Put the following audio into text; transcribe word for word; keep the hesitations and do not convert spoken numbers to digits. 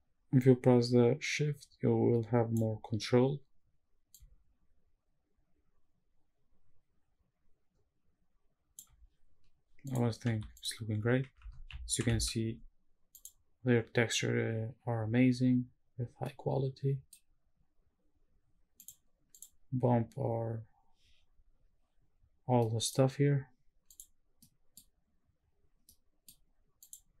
If you press the shift, you will have more control. I think it's looking great. As you can see, their texture uh, are amazing with high quality. Bump are all the stuff here.